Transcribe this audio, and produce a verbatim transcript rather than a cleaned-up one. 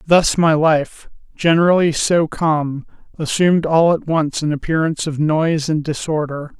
Thus my life, generally so calm, assumed all at once an appearance of noise and disorder.